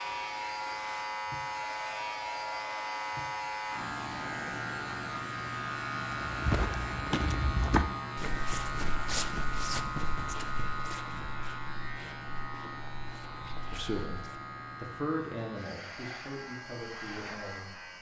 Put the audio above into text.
Sure. Deferred animal. Please put you cover to your own.